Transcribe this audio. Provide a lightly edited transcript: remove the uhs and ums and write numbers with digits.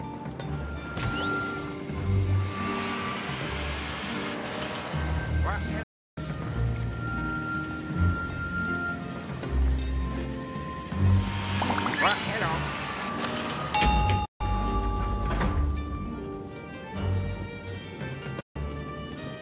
(no speech)